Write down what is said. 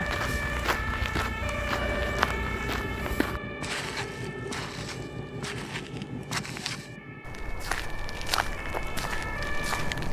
(no speech)